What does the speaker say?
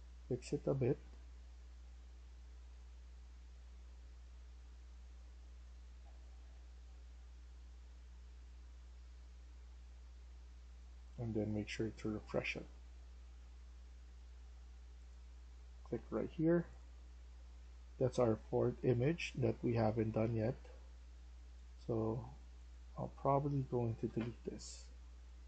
Fixeta bit and then make sure to refresh it. Click right here. That's our fourth image that we haven't done yet. So I'll probably going to delete this.